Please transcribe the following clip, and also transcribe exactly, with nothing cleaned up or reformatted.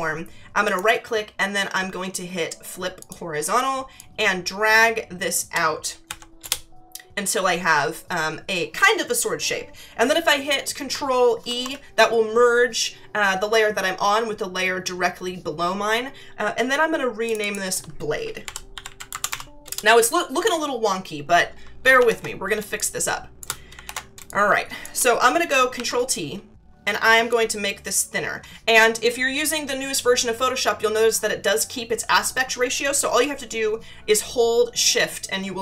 I'm going to right click and then I'm going to hit flip horizontal and drag this out until I have um, a kind of a sword shape. And then if I hit Control E, that will merge uh, the layer that I'm on with the layer directly below mine. Uh, and then I'm going to rename this Blade. Now it's lo looking a little wonky, but bear with me. We're going to fix this up. All right, so I'm going to go Control T. And I'm going to make this thinner. And if you're using the newest version of Photoshop, you'll notice that it does keep its aspect ratio. So all you have to do is hold Shift and you will